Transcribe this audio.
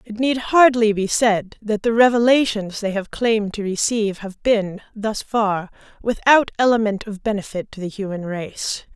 It need hardly be said that the revelations they have claimed to receive have been, thus far, without element of benefit to the human race.